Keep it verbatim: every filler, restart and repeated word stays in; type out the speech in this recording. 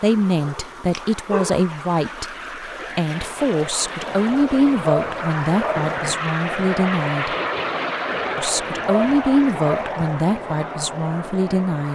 they meant that it was a right, and force could only be invoked when that right was wrongfully denied. Force could only be invoked when that right was wrongfully denied.